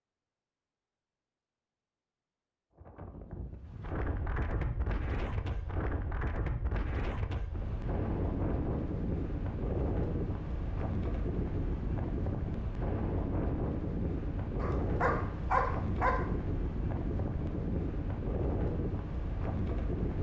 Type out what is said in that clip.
(no speech)